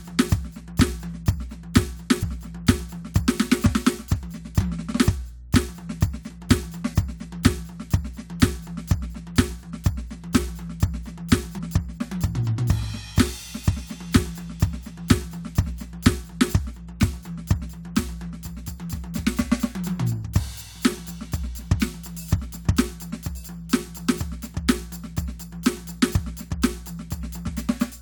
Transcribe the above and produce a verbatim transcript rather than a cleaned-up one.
(no speech)